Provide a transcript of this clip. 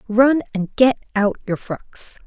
Run and get out your frocks.